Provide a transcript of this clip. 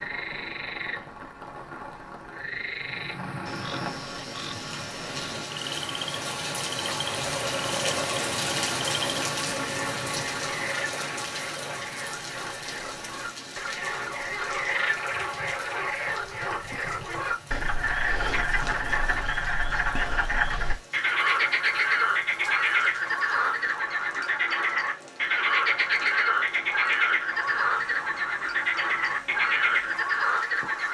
(no speech)